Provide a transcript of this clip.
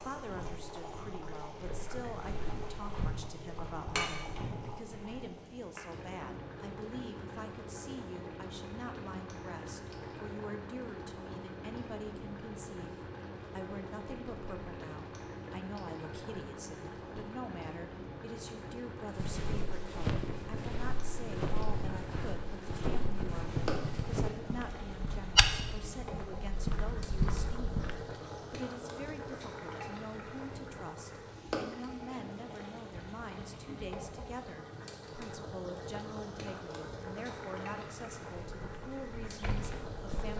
Father understood pretty well, but still I couldn't talk much to him about mother, because it made him feel so bad. I believe if I could see you I should not mind the rest, for you are dearer to me than anybody can conceive. I wear nothing but purple now. I know I look hideous in it, but no matter, it is your dear brother's favorite color. I will not say all that I could of the family you are with, because I would not be ungenerous, or set you against those you esteem. But it is very difficult to know whom to trust, and young men never know their minds 2 days together. Principle of general integrity, and therefore not accessible to the cool reasonings of family